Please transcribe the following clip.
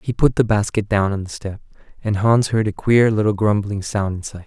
He put the basket down on the step, and Hans heard a queer little grumbling sound inside.